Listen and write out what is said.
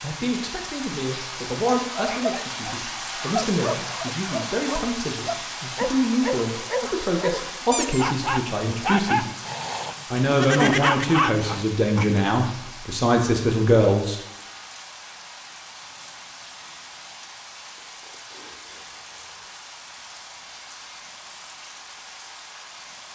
He expects me to hear that the warrant has been executed for Mr. Miller, whose duty is very positively in keeping me informed of the progress of the cases to which I introduce him. I know of only 1 or 2 cases of danger now, besides this little girl's.